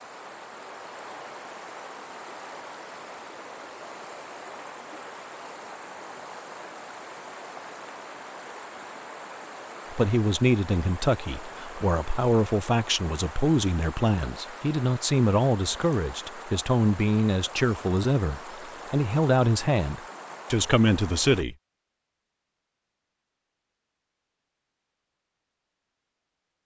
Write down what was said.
But he was needed in Kentucky, where a powerful faction was opposing their plans. He did not seem at all discouraged, his tone being as cheerful as ever, and he held out his hand. "'Tis come into the city."